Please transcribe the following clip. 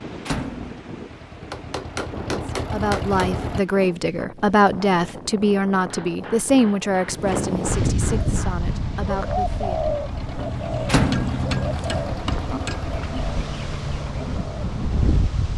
About life, the gravedigger. About death, to be or not to be, the same which are expressed in his 66th sonnet. About the theatre.